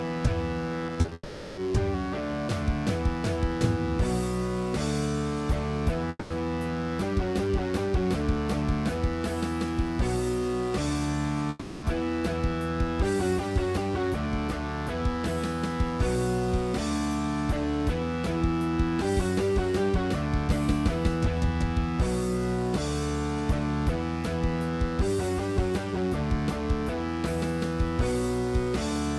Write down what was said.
(no speech)